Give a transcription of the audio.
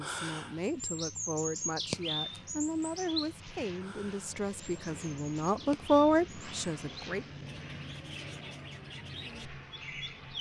was not made to look forward much yet, and the mother who is pained and distressed because he will not look forward shows a great